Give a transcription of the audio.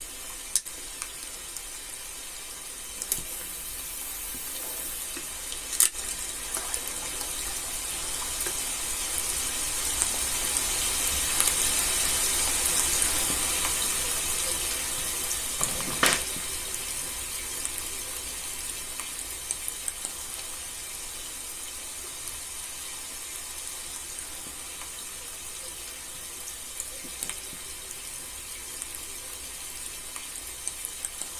(no speech)